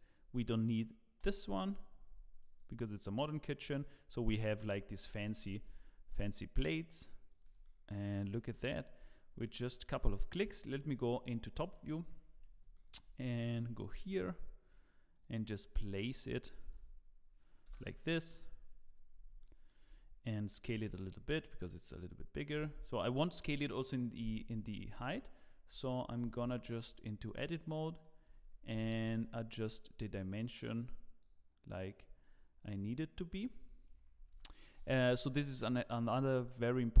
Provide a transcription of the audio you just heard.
We don't need this one because it's a modern kitchen. So we have like these fancy plates. And look at that, with just a couple of clicks. Let me go into top view and go here and just place it like this and scale it a little bit because it's a little bit bigger. So I want to scale it also in the height. So I'm gonna just into edit mode and adjust the dimension like I need it to be. So this is another very important